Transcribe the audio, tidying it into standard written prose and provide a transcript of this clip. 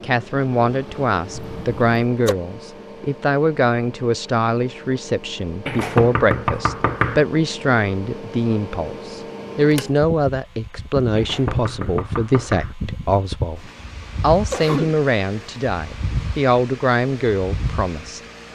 Catherine wanted to ask the Graham girls if they were going to a stylish reception before breakfast, but restrained the impulse. There is no other explanation possible for this act, Oswald. I'll send him around today, the older Graham girl promised.